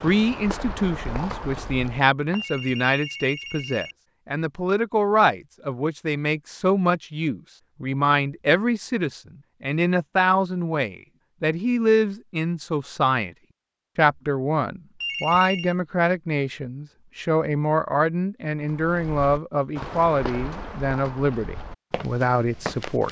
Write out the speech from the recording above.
free institutions which the inhabitants of the United States possess, and the political rights of which they make so much use, remind every citizen, and in 1,000 ways, that he lives in society. Chapter 1. Why democratic nations show a more ardent and enduring love of equality than of liberty, without its support.